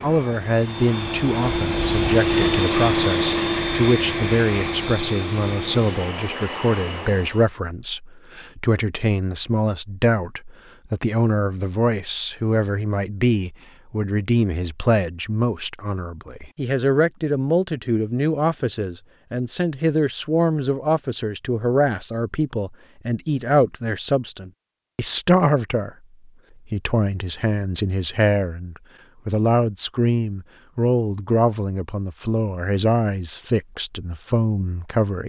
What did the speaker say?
Oliver had been too often subjected to the process to which the very expressive monosyllable just recorded bears reference, to entertain the smallest doubt that the owner of the voice, whoever he might be, would redeem his pledge most honorably. He has erected a multitude of new offices, and sent hither swarms of officers to harass our people and eat out their substance. He starved her!" He twined his hands in his hair, and with a loud scream rolled grovelling upon the floor, his eyes fixed in the foam covering